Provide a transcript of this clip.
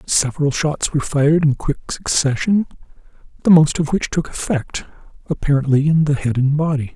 Several shots were fired in quick succession, the most of which took effect, apparently in the head and body.